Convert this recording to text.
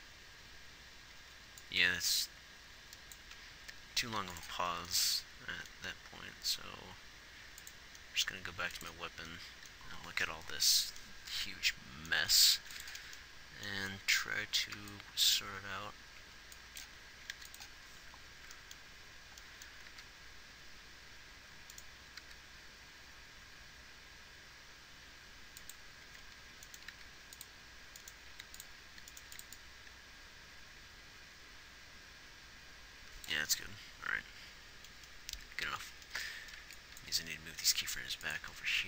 Yeah, that's too long of a pause at that point, so I'm just gonna go back to my weapon and look at all this huge mess and try to sort it out. Yeah, that's good. Alright. Good enough. Means I need to move these keyframes back over